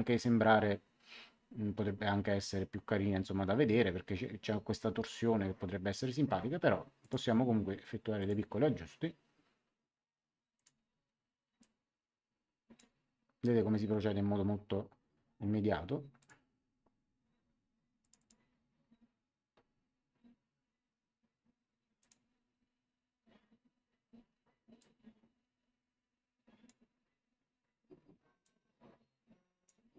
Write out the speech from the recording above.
anche sembrare, potrebbe anche essere più carina insomma da vedere, perché c'è questa torsione che potrebbe essere simpatica, però possiamo comunque effettuare dei piccoli aggiusti. Vedete come si procede in modo molto immediato.